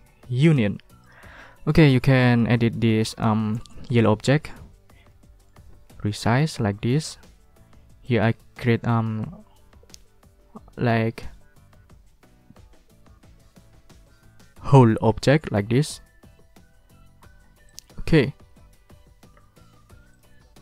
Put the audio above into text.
union. Okay, you can edit this yellow object, resize like this. Here I create like whole object like this. Okay,